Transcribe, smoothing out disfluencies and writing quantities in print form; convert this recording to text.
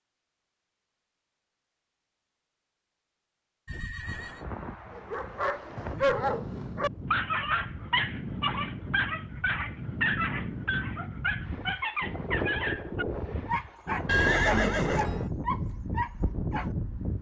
(no speech)